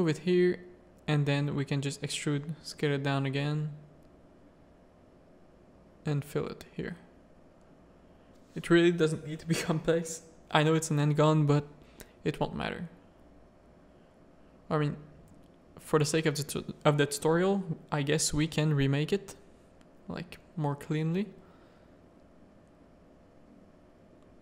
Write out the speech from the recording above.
move it here, and then we can just extrude, scale it down again, and fill it here. It really doesn't need to be complex. I know it's an end gun, but it won't matter. I mean, for the sake of the tutorial, I guess we can remake it, like, more cleanly.